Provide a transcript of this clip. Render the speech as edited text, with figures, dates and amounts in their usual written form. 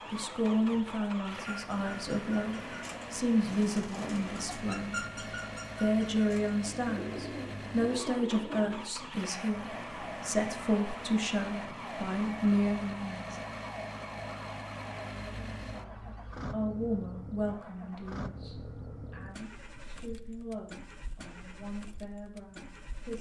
The scrawling Pharnates' eyes of love seems visible in this flow. There Geryon stands, no stage of earth is here, set forth to show by mere means. Our warmer welcome endures, and stooping low on one fair brow, his